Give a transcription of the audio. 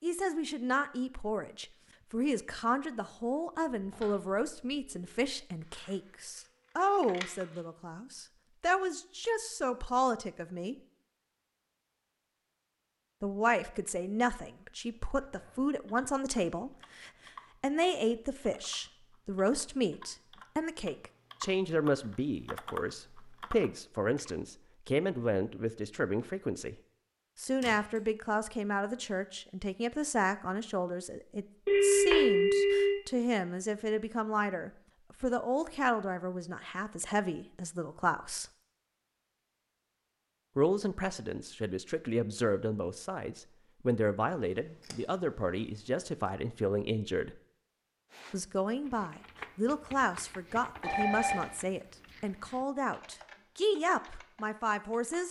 He says we should not eat porridge, for he has conjured the whole oven full of roast meats and fish and cakes." "Oh," said Little Klaus, "that was just so politic of me." The wife could say nothing, but she put the food at once on the table, and they ate the fish, the roast meat, and the cake. Change there must be, of course. Pigs, for instance, came and went with disturbing frequency. Soon after, Big Klaus came out of the church, and taking up the sack on his shoulders, it seemed to him as if it had become lighter, for the old cattle driver was not half as heavy as Little Klaus. Rules and precedents should be strictly observed on both sides. When they're violated, the other party is justified in feeling injured. Was going by, Little Klaus forgot that he must not say it, and called out, "Gee up, my 5 horses!